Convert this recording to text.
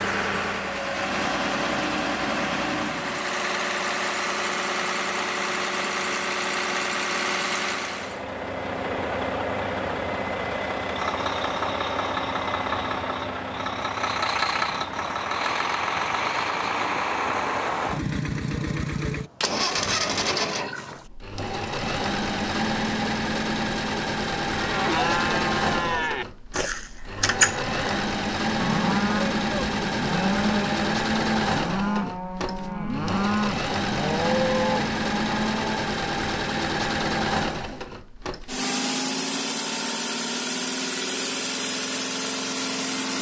(no speech)